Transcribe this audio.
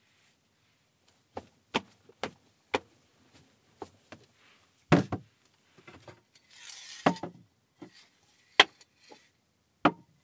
(no speech)